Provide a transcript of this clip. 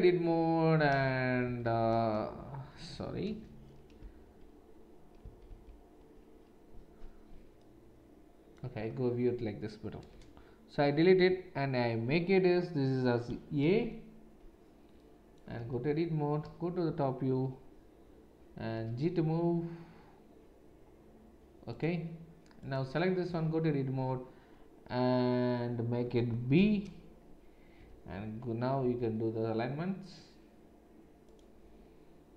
edit mode and sorry. Okay, go view it like this button. So I delete it and I make it as this is as A, and go to edit mode, go to the top view and G to move. Okay, now select this one, go to edit mode and make it B, and now you can do the alignments.